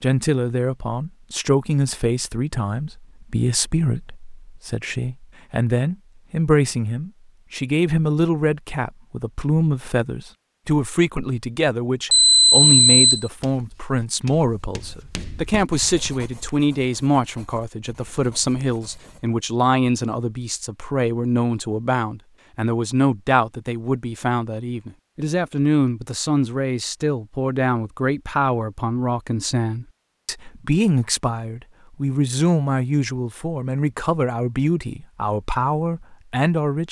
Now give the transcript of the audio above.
Gentilla thereupon, stroking his face 3 times, "Be a spirit," said she, and then, embracing him, she gave him a little red cap with a plume of feathers, 2 were frequently together, which only made the deformed prince more repulsive. The camp was situated 20 days' march from Carthage at the foot of some hills in which lions and other beasts of prey were known to abound, and there was no doubt that they would be found that evening. It is afternoon, but the sun's rays still pour down with great power upon rock and sand. Being expired, we resume our usual form and recover our beauty, our power, and our riches.